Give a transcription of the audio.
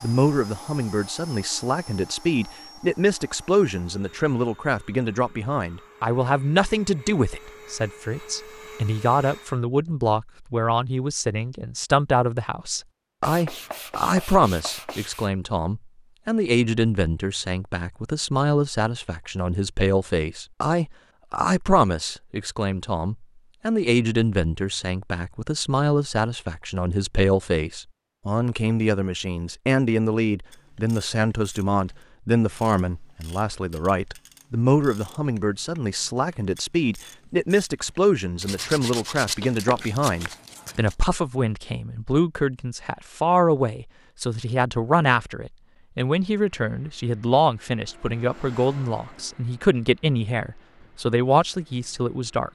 The motor of the Hummingbird suddenly slackened its speed. It missed explosions, and the trim little craft began to drop behind. "I will have nothing to do with it," said Fritz, and he got up from the wooden block whereon he was sitting and stumped out of the house. I promise," exclaimed Tom, and the aged inventor sank back with a smile of satisfaction on his pale face. I promise," exclaimed Tom, and the aged inventor sank back with a smile of satisfaction on his pale face. On came the other machines, Andy in the lead, then the Santos Dumont, then the Farman, and lastly the Wright. The motor of the Hummingbird suddenly slackened its speed. It missed explosions, and the trim little craft began to drop behind. Then a puff of wind came and blew Curdken's hat far away, so that he had to run after it. And when he returned, she had long finished putting up her golden locks, and he couldn't get any hair. So they watched the geese till it was dark.